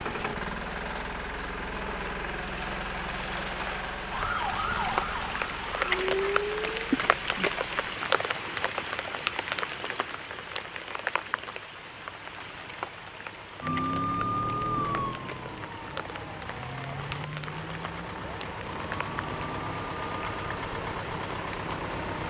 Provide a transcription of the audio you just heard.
(no speech)